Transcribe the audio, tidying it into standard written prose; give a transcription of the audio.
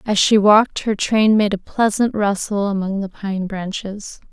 As she walked, her train made a pleasant rustle among the pine branches.